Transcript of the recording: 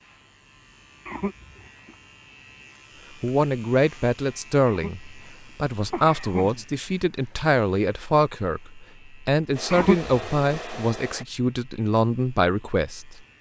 who won a great battle at Stirling, but was afterwards defeated entirely at Falkirk, and in 1305 was executed in London by request.